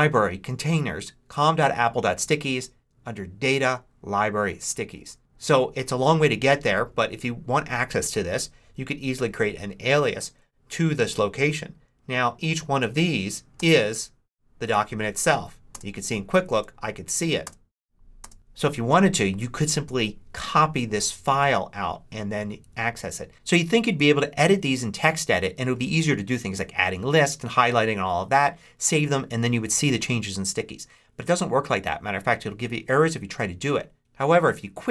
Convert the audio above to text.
Library, Containers, com.apple.stickies under Data, Library, Stickies. So it's a long way to get there, but if you want access to this you could easily create an alias to this location. Now each one of these is the document itself. You can see in Quick Look I could see it. So if you wanted to you could simply copy this file out and then access it. So you'd think you'd be able to edit these in TextEdit and it would be easier to do things like adding lists and highlighting and all of that. Save them and then you would see the changes in Stickies. But it doesn't work like that. Matter of fact it'll give you errors if you try to do it. However, if you quit